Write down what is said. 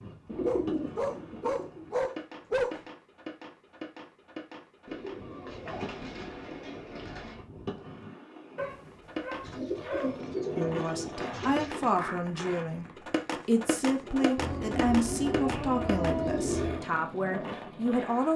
I am far from jeering. It's simply that I'm sick of talking like this. Topware, you had all